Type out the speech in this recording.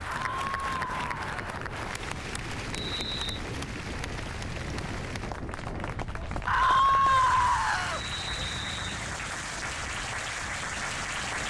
(no speech)